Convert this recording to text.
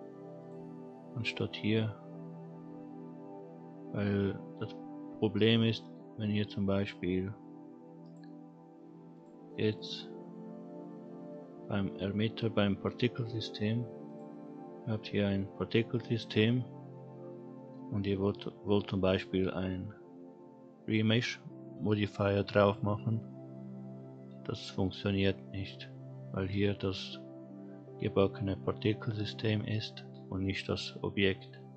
anstatt hier, weil das Problem ist, wenn ihr zum Beispiel jetzt beim Emitter, beim Partikelsystem, ihr habt hier ein Partikelsystem und ihr wollt zum Beispiel ein Remesh Modifier drauf machen, das funktioniert nicht, weil hier das gebackene Partikelsystem ist und nicht das Objekt.